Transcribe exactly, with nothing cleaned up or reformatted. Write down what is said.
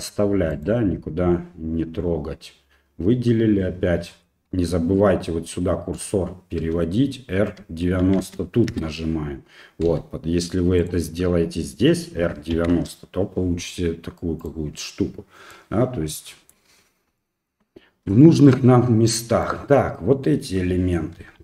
оставлять, да, никуда не трогать. Выделили опять. Не забывайте вот сюда курсор переводить, эр девяносто тут нажимаем. Вот, если вы это сделаете здесь, эр девяносто, то получите такую какую-то штуку. Да, то есть в нужных нам местах. Так, вот эти элементы.